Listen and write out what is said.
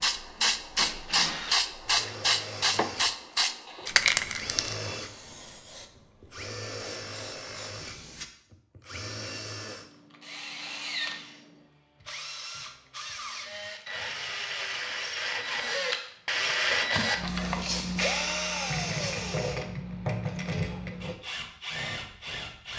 (no speech)